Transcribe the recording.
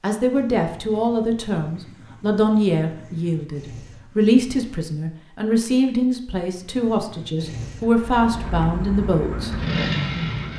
As they were deaf to all other terms, Laudonnière yielded, released his prisoner, and received in his place 2 hostages who were fast bound in the boats.